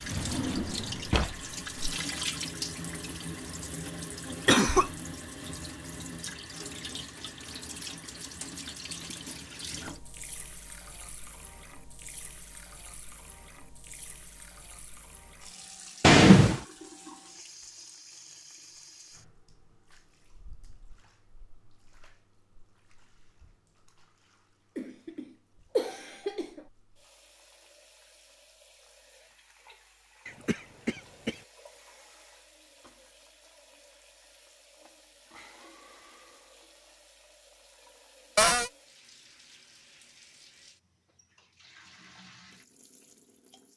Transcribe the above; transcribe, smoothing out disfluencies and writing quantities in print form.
(no speech)